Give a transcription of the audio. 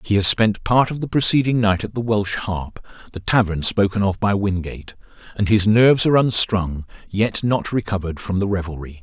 He has spent part of the preceding night at the Welsh Harp, the tavern spoken of by Wingate, and his nerves are unstrung, yet not recovered from the revelry.